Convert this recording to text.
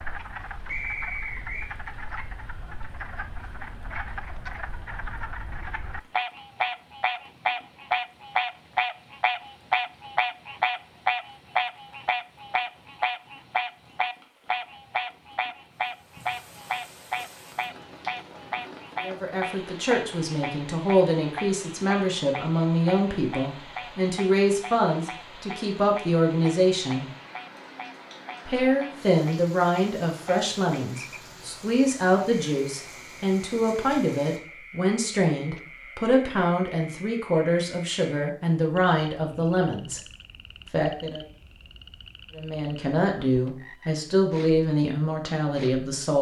Whatever effort the church was making to hold and increase its membership among the young people and to raise funds to keep up the organization. Pare thin the rind of fresh lemons, squeeze out the juice, and to a pint of it, when strained, put 1 3/4 pounds of sugar and the rind of the lemons. Fact that a man cannot do, I still believe in the immortality of the soul.